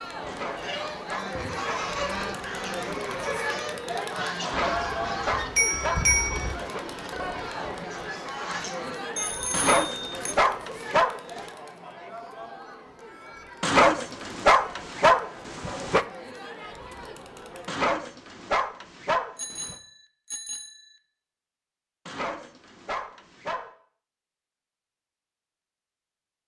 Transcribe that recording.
(no speech)